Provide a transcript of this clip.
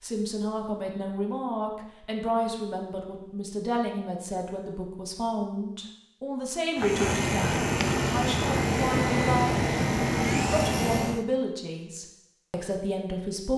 Simpson Harker made no remark, and Bryce remembered what Mr. Dellingham had said when the book was found. "All the same," retorted Captain, "I shall quietly laugh. You've got wonderful abilities." At the end of his book,